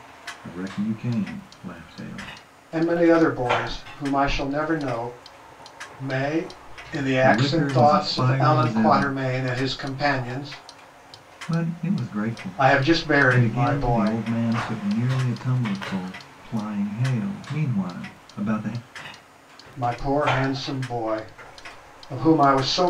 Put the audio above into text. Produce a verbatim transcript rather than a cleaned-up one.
I reckon you can, laughed Hale. And many other boys, whom I shall never know, may, in the acts and thoughts of Allan Quatermain and his companions, but it was grateful. I have just buried my boy. The old man took nearly a tumblerful, plying Hale, meanwhile, about the... My poor handsome boy, of whom I was so